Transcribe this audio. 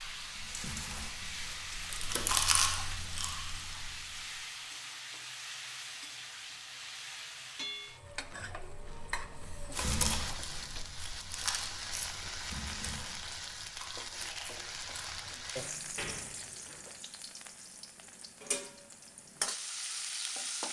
(no speech)